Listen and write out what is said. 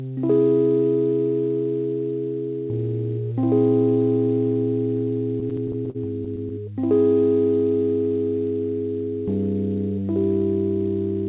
(no speech)